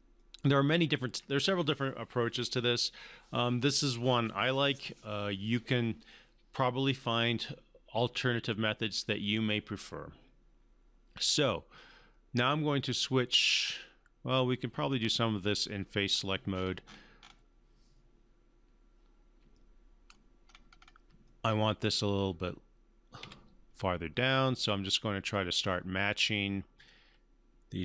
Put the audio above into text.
There's several different approaches to this. This is one I like. You can probably find alternative methods that you may prefer. So now I'm going to switch. Well, we can probably do some of this in face select mode. I want this a little bit farther down, so I'm just going to try to start matching